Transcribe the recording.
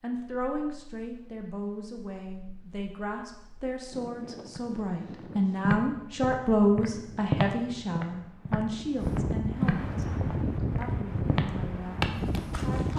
and throwing straight their bows away, they grasped their swords so bright, and now sharp blows, a heavy shower, on shields and helmets.